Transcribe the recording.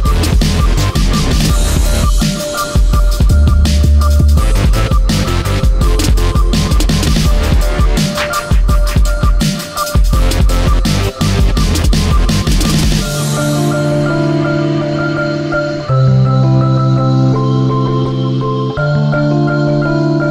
(no speech)